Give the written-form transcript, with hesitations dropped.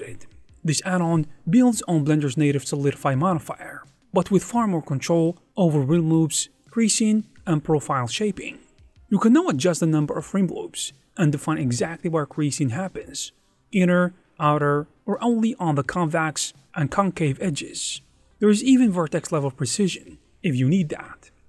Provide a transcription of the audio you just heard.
This add-on builds on Blender's native Solidify modifier, but with far more control over wheel loops, creasing, and profile shaping. You can now adjust the number of rim loops and define exactly where creasing happens, inner, outer, or only on the convex and concave edges. There is even vertex level precision if you need that.